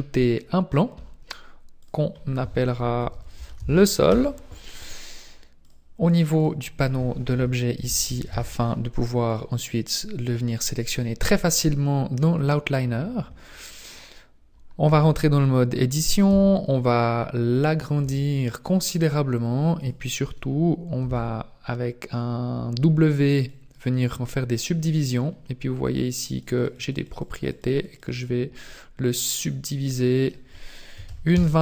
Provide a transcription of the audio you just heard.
un plan qu'on appellera le sol au niveau du panneau de l'objet ici afin de pouvoir ensuite le venir sélectionner très facilement dans l'outliner. On va rentrer dans le mode édition, on va l'agrandir considérablement et puis surtout on va avec un W venir en faire des subdivisions et puis vous voyez ici que j'ai des propriétés et que je vais le subdiviser une